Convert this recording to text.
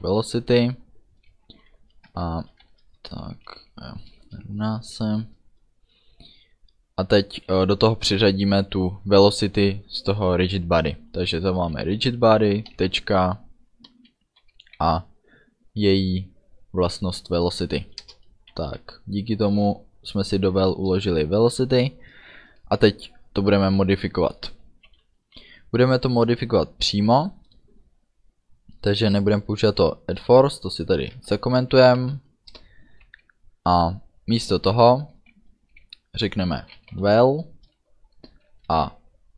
velocity. A tak, rovná se. A teď do toho přiřadíme tu velocity z toho rigid body. Takže to máme rigid body, tečka a její vlastnost velocity. Tak, díky tomu jsme si do vel uložili velocity a teď to budeme modifikovat. Budeme to modifikovat přímo, takže nebudeme používat to add force, to si tady zakomentujeme a místo toho řekneme vel a